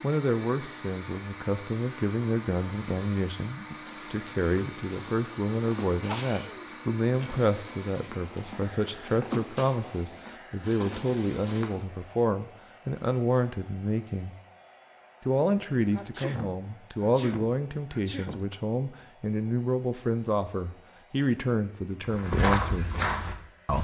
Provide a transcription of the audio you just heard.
One of their worst sins was the custom of giving their guns and ammunition to carry to the first woman or boy they met, whom they impressed for that purpose by such threats or promises as they were totally unable to perform, and unwarranted in making. To all entreaties to come home, to all the glowing temptations which home and innumerable friends offer, he returns the determined answer: